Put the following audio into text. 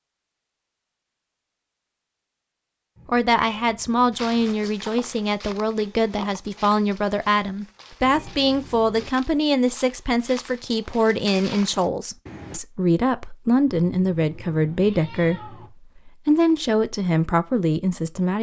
Or that I had small joy in your rejoicing at the worldly good that has befallen your brother Adam. Bath being full, the company and the 6 pences for key poured in shoals. Read up London in the red-covered Baedeker, and then show it to him properly and systematically.